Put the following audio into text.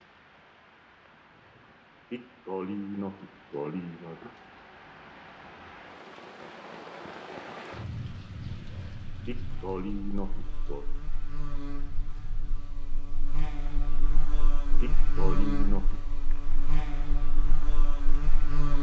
Piccolino, piccolino. Piccolino, piccolino. Piccolino, piccolino.